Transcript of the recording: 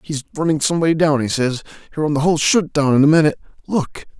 He's running somebody down. He says, he'll run the whole shoot down in a minute. Look.